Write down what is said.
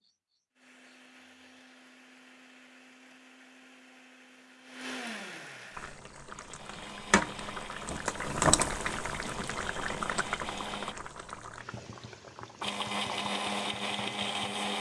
(no speech)